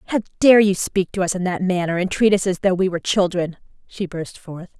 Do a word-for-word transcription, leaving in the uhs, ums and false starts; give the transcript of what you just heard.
"How dare you speak to us in that manner and treat us as though we were children?" she burst forth.